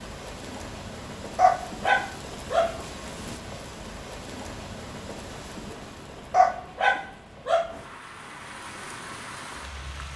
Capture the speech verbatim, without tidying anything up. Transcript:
(no speech)